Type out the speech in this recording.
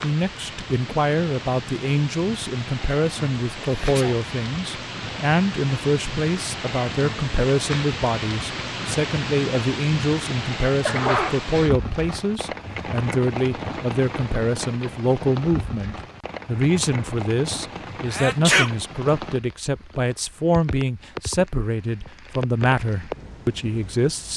We next inquire about the angels in comparison with corporeal things, and, in the first place, about their comparison with bodies, secondly, of the angels in comparison with corporeal places, and thirdly, of their comparison with local movement. The reason for this is that nothing is corrupted except by its form being separated from the matter which he exists,